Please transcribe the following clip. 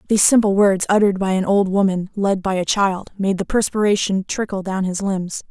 These simple words, uttered by an old woman, led by a child, made the perspiration trickle down his limbs.